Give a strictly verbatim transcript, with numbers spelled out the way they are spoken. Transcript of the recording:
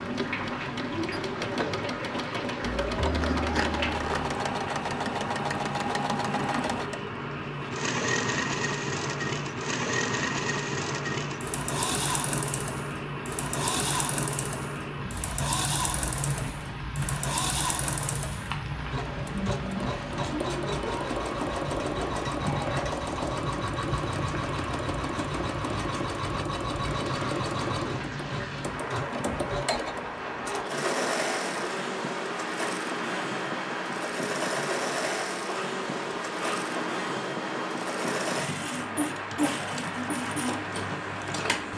(no speech)